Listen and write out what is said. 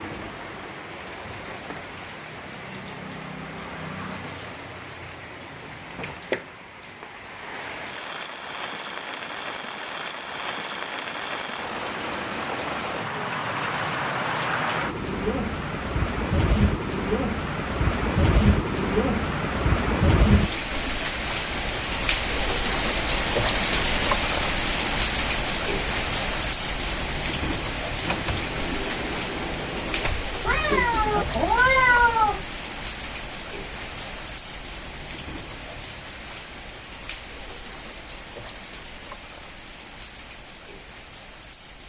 (no speech)